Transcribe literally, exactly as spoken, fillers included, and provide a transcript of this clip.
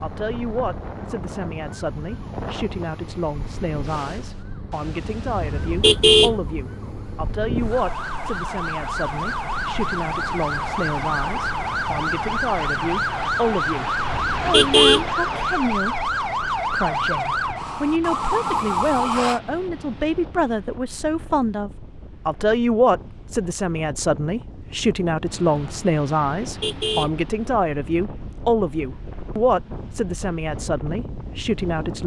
"I'll tell you what," said the Semiad suddenly, shooting out its long snail's eyes. "I'm getting tired of you, all of you." "I'll tell you what," said the Semiad suddenly, shooting out its long snail's eyes. "I'm getting tired of you, all of you." "Oh, man, how can you?" cried Jane, "when you know perfectly well you're our own little baby brother that we're so fond of." "I'll tell you what," said the Semiad suddenly, shooting out its long snail's eyes. "I'm getting tired of you, all of you." "What?" said the Semiad suddenly, shooting out its